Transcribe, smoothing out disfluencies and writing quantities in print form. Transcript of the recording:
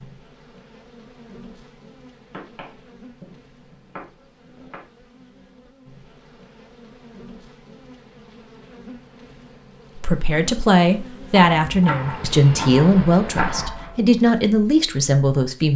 Prepared to play that afternoon. Genteel and well-dressed, and did not in the least resemble those female